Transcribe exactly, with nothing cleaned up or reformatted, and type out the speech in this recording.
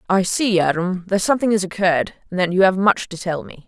I see, Adam. There's something has occurred, and that you have much to tell me.